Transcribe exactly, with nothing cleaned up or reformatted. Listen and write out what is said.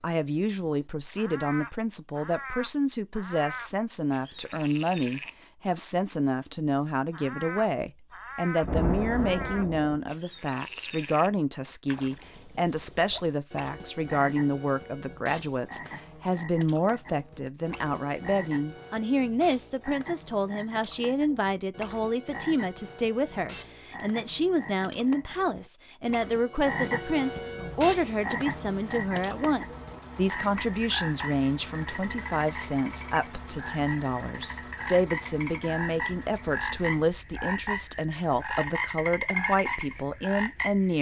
I have usually proceeded on the principle that persons who possess sense enough to earn money have sense enough to know how to give it away, and that the mere making known of the facts regarding Tuskegee, and especially the facts regarding the work of the graduates, has been more effective than outright begging. On hearing this, the princess told him how she had invited the holy Fatima to stay with her, and that she was now in the palace, and at the request of the prince ordered her to be summoned to her at once. These contributions range from twenty-five cents up to ten dollars. Davidson began making efforts to enlist the interest and help of the colored and white people in and near